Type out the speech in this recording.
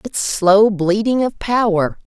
It's slow bleeding of power.